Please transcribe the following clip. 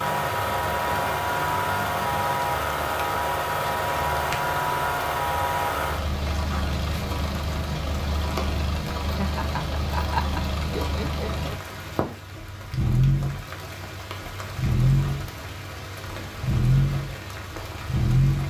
(no speech)